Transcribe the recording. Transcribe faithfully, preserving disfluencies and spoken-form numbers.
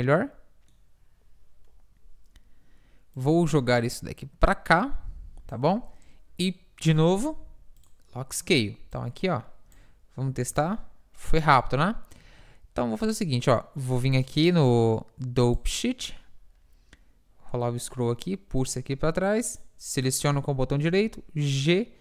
melhor. Vou jogar isso daqui para cá, tá bom? E de novo, Lock Scale. Então aqui, ó, vamos testar. Foi rápido, né? Então vou fazer o seguinte, ó, vou vir aqui no Dope Sheet, rolar o scroll aqui, puxa aqui para trás, seleciono com o botão direito, G,